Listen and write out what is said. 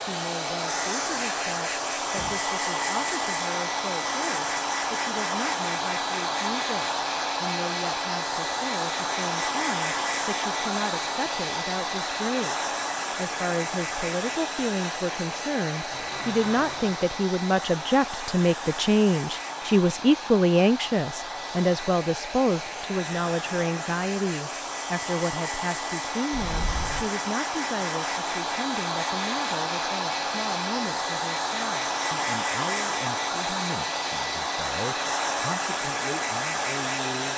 She may well say to herself that this which is offered to her is so good that she does not know how to refuse it, and will yet have to say at the same time that she cannot accept it without disgrace. As far as his political feelings were concerned, he did not think that he would much object to make the change. She was equally anxious, and as well disposed to acknowledge her anxiety. After what had passed between them, she was not desirous of pretending that the matter was one of small moment to herself. "An hour and 40 minutes, my good fellow. Consequently, I owe you